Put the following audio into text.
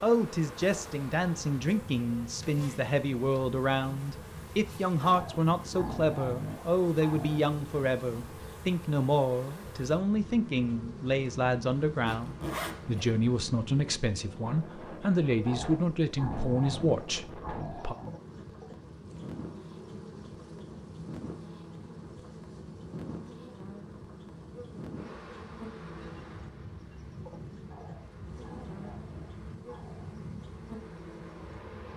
Oh, 'tis jesting, dancing, drinking, spins the heavy world around. If young hearts were not so clever, oh, they would be young forever. Think no more, 'tis only thinking lays lads underground. The journey was not an expensive one, and the ladies would not let him pawn his watch.